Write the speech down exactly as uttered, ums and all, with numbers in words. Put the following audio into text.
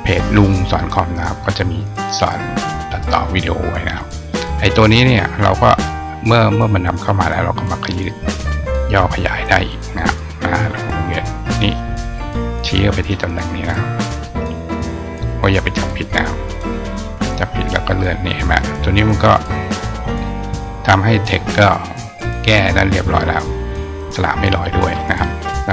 เพจลุงสอนคอมนะครับก็จะมีสอนตัดต่อวิดีโอไว้นะครับไอตัวนี้เนี่ยเราก็เมื่อเมื่อมันนำเข้ามาแล้วเราก็มาขยืดย่อขยายได้อีกนะครับนะเราเงี้ยนี่ชี้ไปที่ตำแหน่งนี้นะครับเพราะอย่าไปจับผิดนะครับจับผิดแล้วก็เลื่อนนี่เห็นไหมตัวนี้มันก็ทำให้เทคก็แก้ได้เรียบร้อยแล้วสลับไม่ลอยด้วยนะครับ